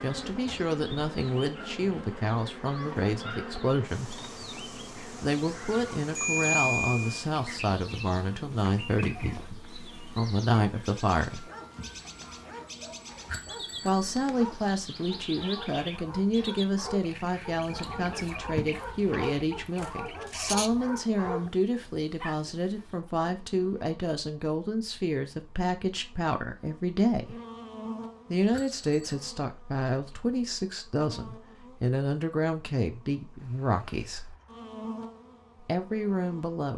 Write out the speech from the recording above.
just to be sure that nothing would shield the cows from the rays of the explosion. They were put in a corral on the south side of the barn until 9:30 p.m. on the night of the fire. While Sally placidly chewed her cud and continued to give a steady 5 gallons of concentrated fury at each milking, Solomon's harem dutifully deposited from 5 to a dozen golden spheres of packaged powder every day. The United States had stockpiled 26 dozen in an underground cave deep in the Rockies. Every room below